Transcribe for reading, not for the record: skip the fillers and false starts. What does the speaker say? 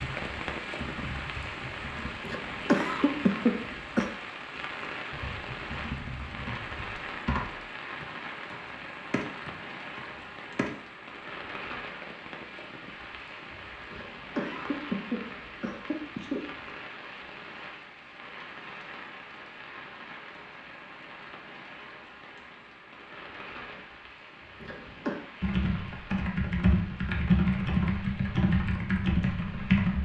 (no speech)